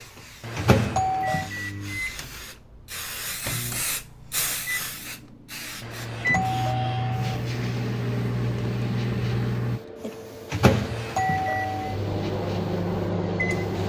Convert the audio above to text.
(no speech)